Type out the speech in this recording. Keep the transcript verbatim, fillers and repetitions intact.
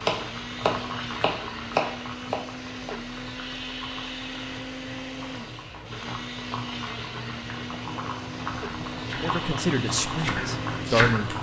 Never considered its springs. Garden